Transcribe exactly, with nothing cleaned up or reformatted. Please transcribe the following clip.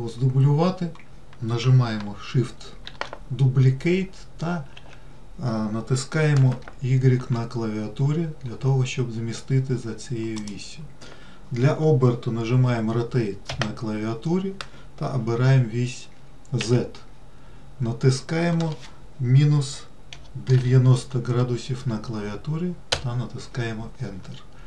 Здублювати нажимаємо Shift Duplicate та натискаємо Y на клавіатурі для того, щоб змістити за цією вісью. Для оберту нажимаємо Rotate на клавіатурі та обираємо вісь Z. Натискаємо мінус дев'яносто градусів на клавіатурі та натискаємо Enter.